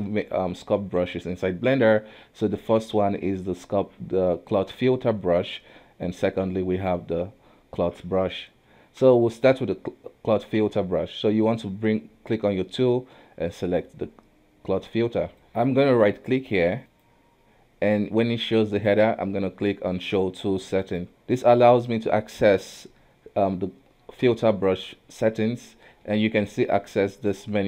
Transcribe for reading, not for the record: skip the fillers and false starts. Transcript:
sculpt brushes inside Blender. So the first one is the cloth filter brush, and secondly we have the cloth brush. So we'll start with the cloth filter brush. So you want to click on your tool and select the cloth filter. I'm going to right click here, and when it shows the header, I'm going to click on show tool setting. This allows me to access the filter brush settings, and you can access this menu